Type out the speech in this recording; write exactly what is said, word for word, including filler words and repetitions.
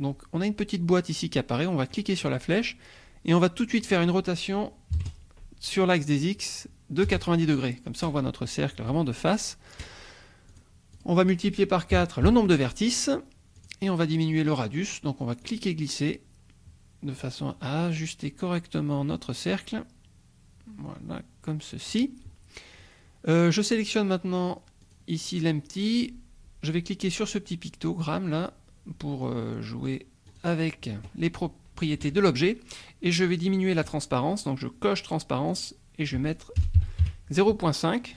Donc on a une petite boîte ici qui apparaît, on va cliquer sur la flèche et on va tout de suite faire une rotation sur l'axe des X de quatre-vingt-dix degrés. Comme ça on voit notre cercle vraiment de face. On va multiplier par quatre le nombre de vertices et on va diminuer le radius. Donc on va cliquer glisser de façon à ajuster correctement notre cercle. Voilà, comme ceci. Euh, je sélectionne maintenant ici l'empty. Je vais cliquer sur ce petit pictogramme là pour euh, jouer avec les propriétés de l'objet. Et je vais diminuer la transparence. Donc je coche transparence et je vais mettre zéro virgule cinq.